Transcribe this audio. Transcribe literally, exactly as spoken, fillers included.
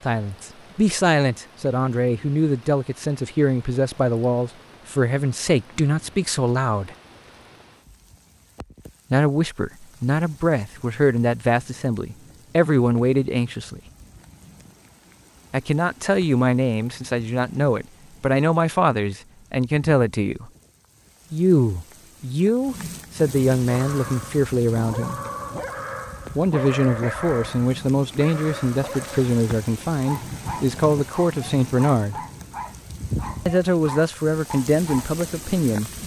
Silence. Be silent, said Andre, who knew the delicate sense of hearing possessed by the walls. For heaven's sake, do not speak so loud. Not a whisper, not a breath was heard in that vast assembly. Everyone waited anxiously. I cannot tell you my name, since I do not know it, but I know my father's, and can tell it to you. You, you? Said the young man, looking fearfully around him. One division of La Force, in which the most dangerous and desperate prisoners are confined, is called the Court of Saint Bernard. Benedetto was thus forever condemned in public opinion,